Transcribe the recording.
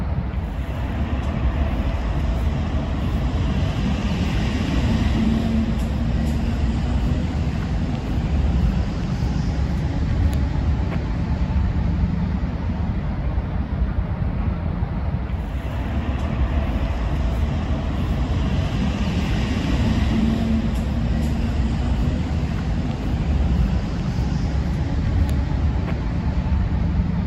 (no speech)